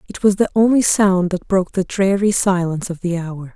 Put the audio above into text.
It was the only sound that broke the dreary silence of the hour.